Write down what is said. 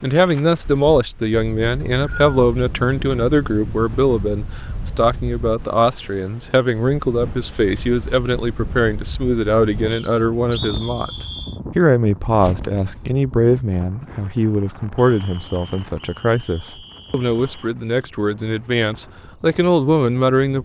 And having thus demolished the young man, Anna Pavlovna turned to another group where Bilibin was talking about the Austrians. Having wrinkled up his face, he was evidently preparing to smooth it out again and utter one of his mots. Here I may pause to ask any brave man how he would have comported himself in such a crisis. Pavlovna whispered the next words in advance, like an old woman muttering the